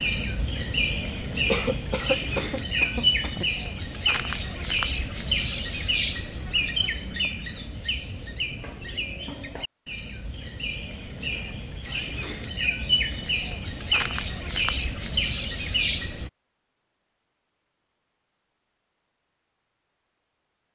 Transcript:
(no speech)